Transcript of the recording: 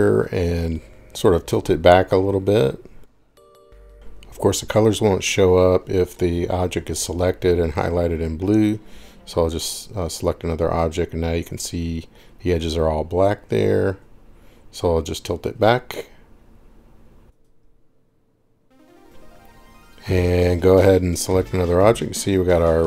and sort of tilt it back a little bit. Of course, the colors won't show up if the object is selected and highlighted in blue. So I'll just select another object, and now you can see the edges are all black there. So I'll just tilt it back. And go ahead and select another object. See, we got our